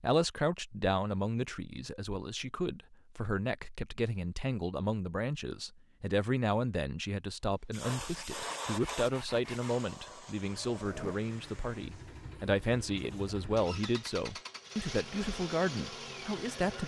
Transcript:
Alice crouched down among the trees as well as she could, for her neck kept getting entangled among the branches, and every now and then she had to stop and untwist it. He whipped out of sight in a moment, leaving Silver to arrange the party, and I fancy it was as well he did so. Into that beautiful garden. How is that to